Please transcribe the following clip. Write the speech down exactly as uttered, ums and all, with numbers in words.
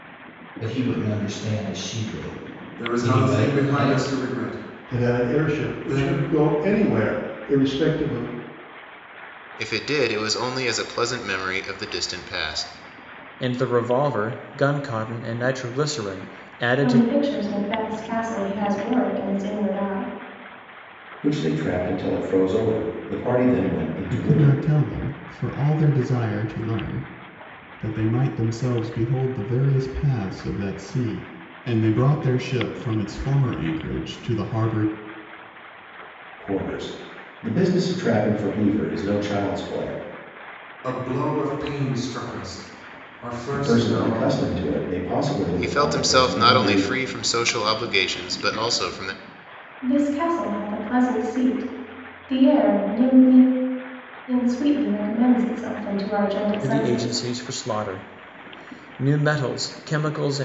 But he wouldn't understand as she would. There is nothing behind us to regret. Kinetic airship. It should go anywhere, irrespective of... If it did, it was only as a pleasant memory of the distant past. And the revolver, gun cotton, and nitroglycerin added to... From the pictures in Beth's castle, he has work in its inward eye. Which they trapped until it froze over. The party then went into... He could not tell them, for all their desire to learn, that they might themselves behold the various paths of that sea. And they brought their ship from its former anchorage to the harbor quarters. The business of trapping for beaver is no child's play. A blow of pain struck us. Our first the person unaccustomed to it may possibly... He felt himself not only free from social obligations, but also from the... This castle had a pleasant seat. The air, nimbly and sweetly recommends itself into our gentle senses. The agencies for slaughter. New metals, chemicals,